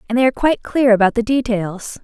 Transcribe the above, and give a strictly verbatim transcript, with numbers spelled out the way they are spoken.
and they are quite clear about the details.